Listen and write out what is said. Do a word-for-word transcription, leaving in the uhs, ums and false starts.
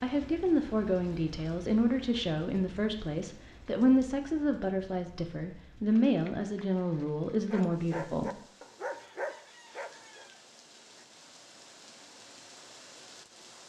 I have given the foregoing details in order to show, in the first place, that when the sexes of butterflies differ, the male, as a general rule, is the more beautiful.